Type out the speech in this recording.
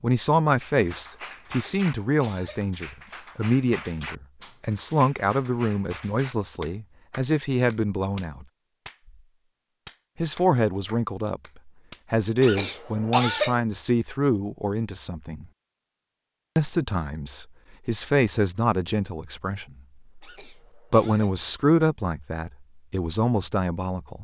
When he saw my face, he seemed to realize danger, immediate danger, and slunk out of the room as noiselessly as if he had been blown out. His forehead was wrinkled up, as it is when one is trying to see through or into something. Best of times, his face has not a gentle expression. But when it was screwed up like that, it was almost diabolical.